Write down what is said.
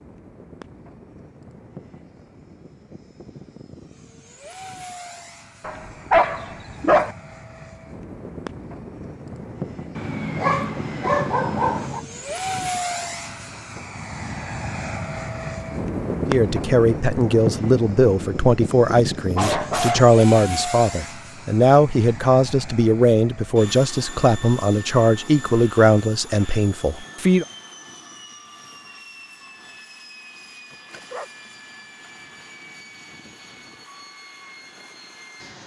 Here to carry Pettingill's little bill for 24 ice creams to Charlie Martin's father. And now he had caused us to be arraigned before Justice Clapham on a charge equally groundless and painful. Feed.